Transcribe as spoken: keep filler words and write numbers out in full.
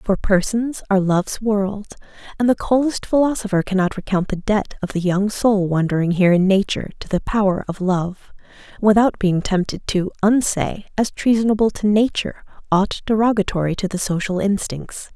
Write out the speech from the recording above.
For persons are love's world, and the coldest philosopher cannot recount the debt of the young soul wandering here in nature to the power of love, without being tempted to unsay, as treasonable to nature, aught derogatory to the social instincts.